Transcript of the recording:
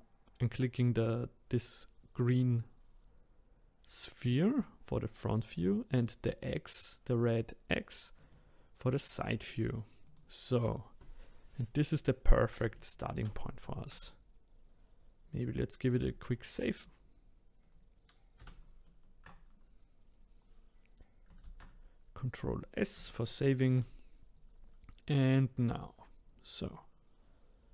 and clicking this green sphere for the front view and the red X for the side view. So, and this is the perfect starting point for us. Maybe let's give it a quick save. Control S for saving. And now, so